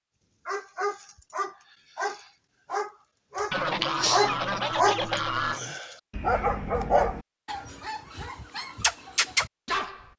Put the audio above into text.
(no speech)